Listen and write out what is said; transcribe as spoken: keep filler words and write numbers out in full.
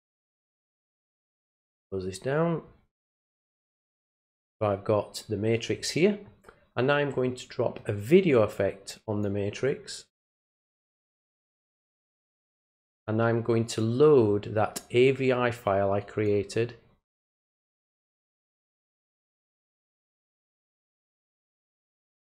Close this down. So I've got the matrix here, and now I'm going to drop a video effect on the matrix, and I'm going to load that A V I file I created